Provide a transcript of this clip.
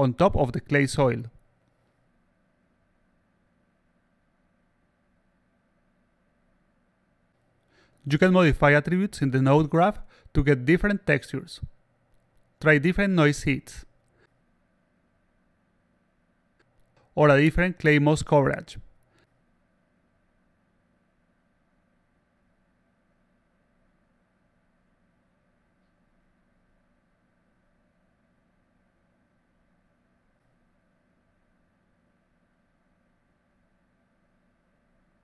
on top of the clay soil. You can modify attributes in the node graph to get different textures. Try different noise heats, or a different clay moss coverage.